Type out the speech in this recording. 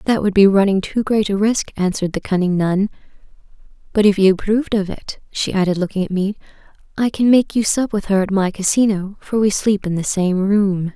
"That would be running too great a risk," answered the cunning nun. "But if you approved of it," she added, looking at me, "I can make you sup with her at my casino, for we sleep in the same room."